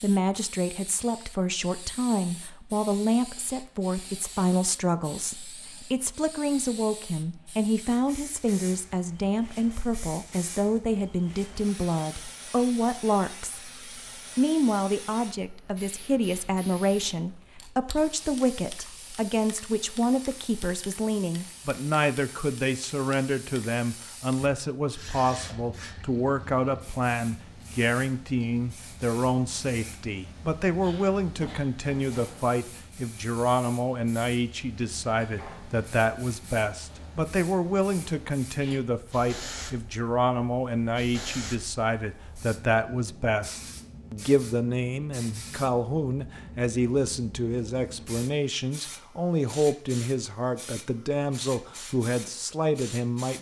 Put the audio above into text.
The magistrate had slept for a short time, while the lamp set forth its final struggles. Its flickerings awoke him, and he found his fingers as damp and purple as though they had been dipped in blood. Oh, what larks! Meanwhile, the object of this hideous admiration approached the wicket, against which one of the keepers was leaning. But neither could they surrender to them unless it was possible to work out a plan guaranteeing their own safety. But they were willing to continue the fight if Geronimo and Naiche decided that that was best. But they were willing to continue the fight if Geronimo and Naiche decided that that was best. Give the name, and Calhoun, as he listened to his explanations, only hoped in his heart that the damsel who had slighted him might